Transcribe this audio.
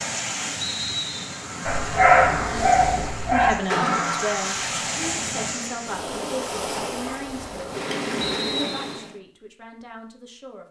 We have an animal as well. He set himself up with a big box of marine toys. The back street which ran down to the shore of